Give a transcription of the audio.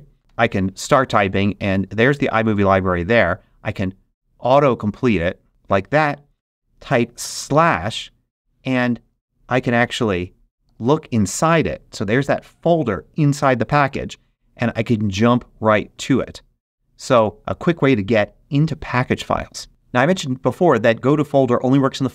I can start typing and there's the iMovie library there. I can auto-complete it like that, type / and I can actually look inside it. So there's that folder inside the package and I can jump right to it. So a quick way to get into package files. Now I mentioned before that Go to Folder only works in the